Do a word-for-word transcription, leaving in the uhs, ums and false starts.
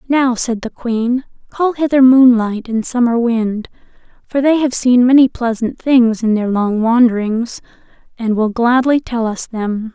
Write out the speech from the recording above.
"Now," said the Queen, "call hither Moonlight and Summer Wind, for they have seen many pleasant things in their long wanderings, and will gladly tell us them."